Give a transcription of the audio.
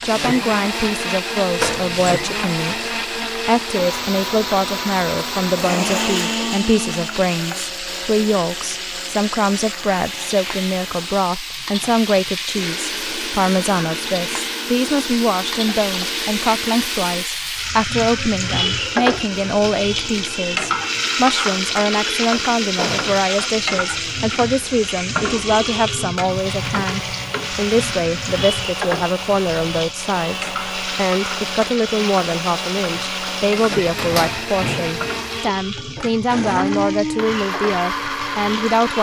Chop and grind pieces of roast or boiled chicken meat. Add to it an equal part of marrow from the bones of beef and pieces of brains, 3 yolks, some crumbs of bread soaked in milk or broth, and some grated cheese, Parmesan or Swiss. These must be washed and boned and cut lengthwise after opening them, making in all 8 pieces. Mushrooms are an excellent condiment of various dishes, and for this reason it is well to have some always at hand. In this way, the biscuits will have a collar on both sides, and, if cut a little more than ½ inch, they will be of the right proportion. 10. Clean them well in order to remove the earth, and without